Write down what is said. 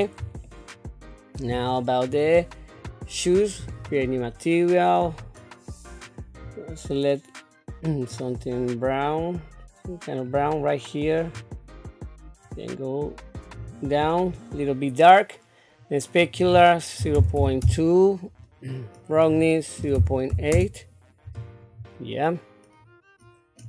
Now about the shoes, create new material, select something brown, some kind of brown right here, then go down a little bit dark, then specular 0.2, roughness 0.8, yeah.